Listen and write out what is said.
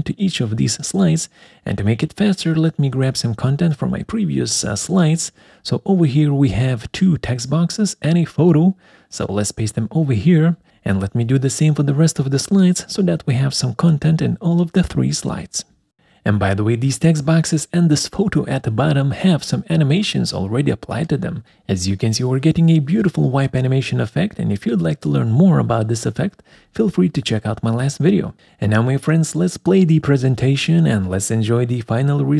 to each of these slides. And to make it faster, let me grab some content from my previous slides. So over here we have 2 text boxes and a photo. So let's paste them over here. And let me do the same for the rest of the slides so that we have some content in all of the 3 slides. And by the way, these text boxes and this photo at the bottom have some animations already applied to them. As you can see, we're getting a beautiful wipe animation effect, and if you'd like to learn more about this effect, feel free to check out my last video. And now my friends, let's play the presentation and let's enjoy the final result.